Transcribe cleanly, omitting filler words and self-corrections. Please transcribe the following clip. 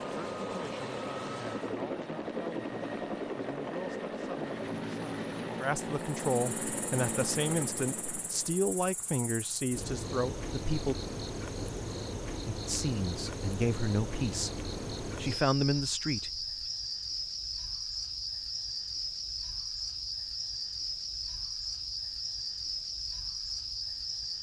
Grasped the control, and at the same instant, steel-like fingers seized his throat. The people, it seems, and gave her no peace. She found them in the street.